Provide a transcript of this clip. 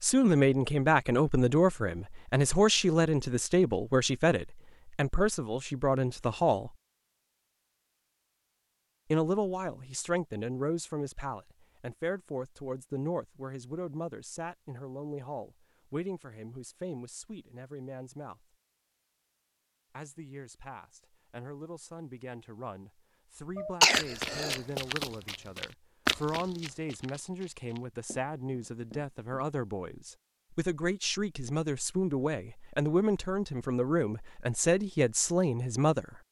Soon the maiden came back and opened the door for him, and his horse she led into the stable, where she fed it, and Percival she brought into the hall. In a little while he strengthened and rose from his pallet, and fared forth towards the north, where his widowed mother sat in her lonely hall, waiting for him whose fame was sweet in every man's mouth. As the years passed, and her little son began to run, 3 black days came within a little of each other, for on these days messengers came with the sad news of the death of her other boys. With a great shriek his mother swooned away, and the women turned him from the room, and said he had slain his mother.